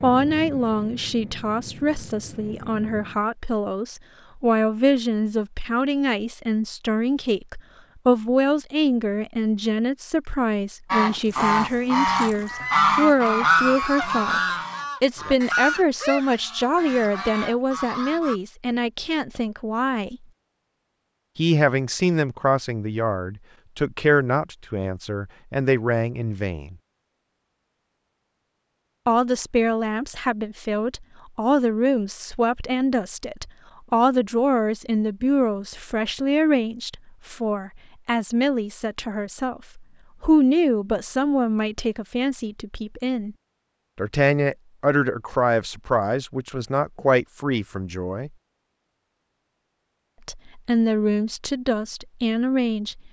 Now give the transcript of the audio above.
All night long she tossed restlessly on her hot pillows, while visions of pounding ice and stirring cake, of Will's anger and Janet's surprise when she found her in tears, whirled through her thoughts. "It's been ever so much jollier than it was at Milly's, and I can't think why." He, having seen them crossing the yard, took care not to answer, and they rang in vain. All the spare lamps had been filled, all the rooms swept and dusted, all the drawers in the bureaus freshly arranged, for, as Milly said to herself, who knew but someone might take a fancy to peep in? D'Artagnan uttered a cry of surprise, which was not quite free from joy. And the rooms to dust and arrange,